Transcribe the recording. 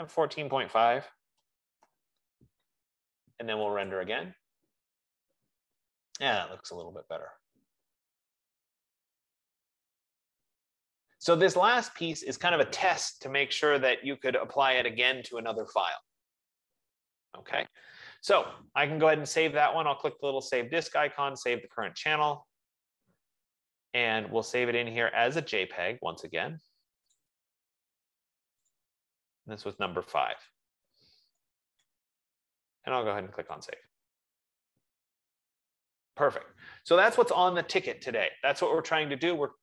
14.5. And then we'll render again. Yeah, that looks a little bit better. So this last piece is kind of a test to make sure that you could apply it again to another file. Okay, so I can go ahead and save that one. I'll click the little save disk icon, save the current channel, and we'll save it in here as a JPEG once again. This was number 5. And I'll go ahead and click on save. Perfect. So that's what's on the ticket today. That's what we're trying to do. We're